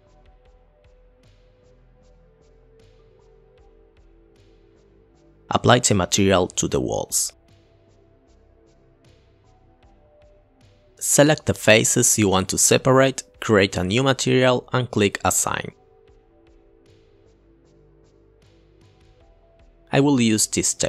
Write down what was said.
Apply the material to the walls. Select the faces you want to separate, create a new material and click Assign. I will use this texture.